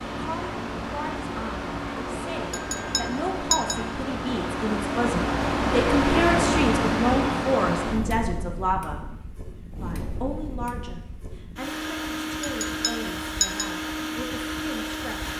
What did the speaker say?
say that no pulse of pity beats in its bosom. They compare its streets with lone forests and deserts of lava, but only larger, and with the skin stretched